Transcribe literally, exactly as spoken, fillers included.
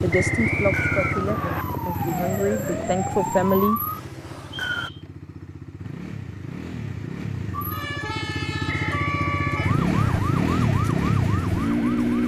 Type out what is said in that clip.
The distant flock popular of the hungry but thankful family.